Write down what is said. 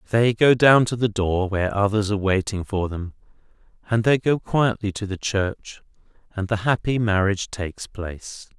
They go down to the door where others are waiting for them, and they go quietly to the church, and the happy marriage takes place.